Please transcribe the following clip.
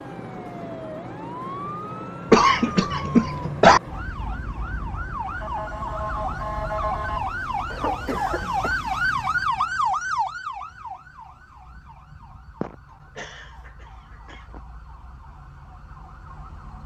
(no speech)